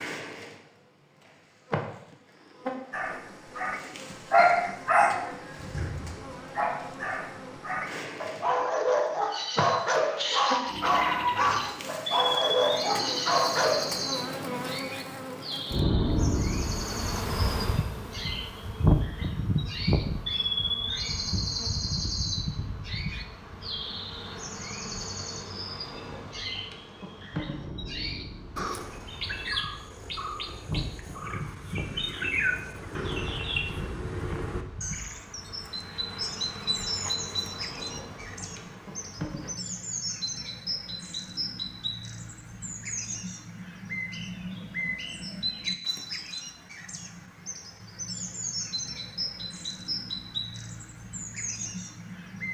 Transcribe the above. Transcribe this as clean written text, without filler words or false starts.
(no speech)